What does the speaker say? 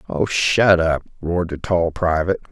"Oh, shut up," roared the tall private.